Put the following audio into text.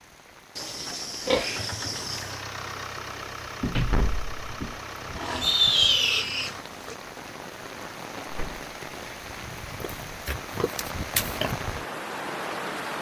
(no speech)